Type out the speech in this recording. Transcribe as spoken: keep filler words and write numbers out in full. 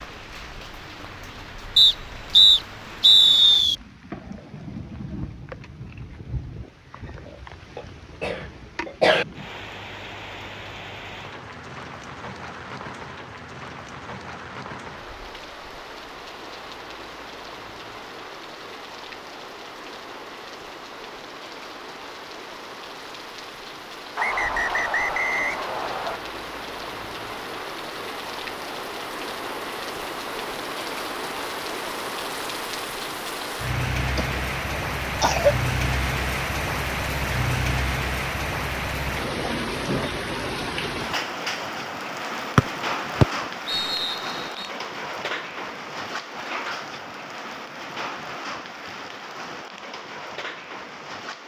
(no speech)